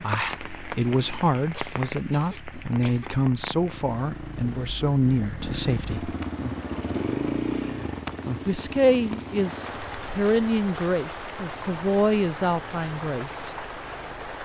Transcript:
Ah! it was hard, was it not, when they had come so far and were so near to safety? Biscay is Pyrenean grace, as Savoy is Alpine grace.